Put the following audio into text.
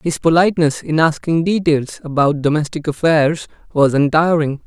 His politeness in asking details about domestic affairs was untiring.